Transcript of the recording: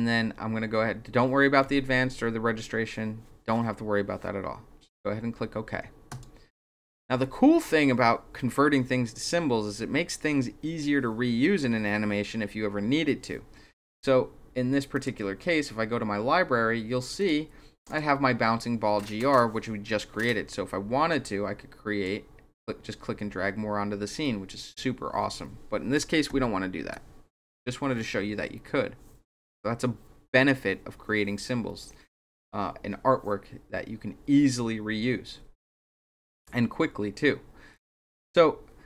And then I'm going to go ahead. Don't worry about the advanced or the registration. Don't have to worry about that at all. Just go ahead and click OK. Now the cool thing about converting things to symbols is it makes things easier to reuse in an animation if you ever need it to. So in this particular case, if I go to my library, you'll see I have my bouncing ball GR, which we just created. So if I wanted to, I could create, just click and drag more onto the scene, which is super awesome. But in this case, we don't want to do that. Just wanted to show you that you could. So that's a benefit of creating symbols in artwork that you can easily reuse. And quickly too. So